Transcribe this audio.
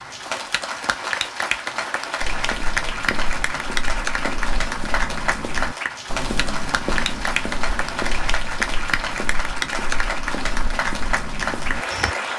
(no speech)